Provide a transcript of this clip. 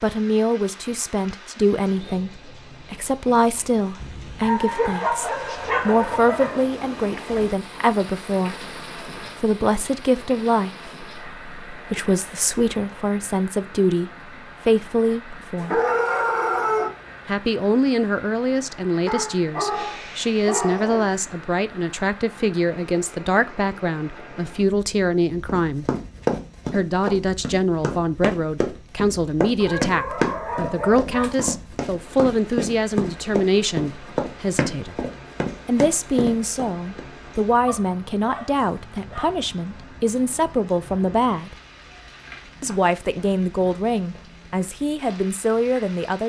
But Emil was too spent to do anything, except lie still and give thanks, more fervently and gratefully than ever before, for the blessed gift of life, which was the sweeter for a sense of duty faithfully performed. Happy only in her earliest and latest years, she is nevertheless a bright and attractive figure against the dark background of feudal tyranny and crime. Her doughty Dutch general von Brederode counseled immediate attack, but the girl countess, though full of enthusiasm and determination, hesitated. And this being so, the wise men cannot doubt that punishment is inseparable from the bad. His wife that gained the gold ring, as he had been sillier than the other